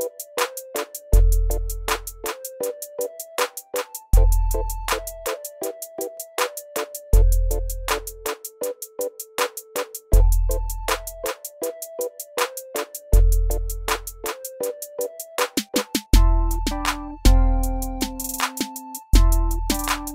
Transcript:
(no speech)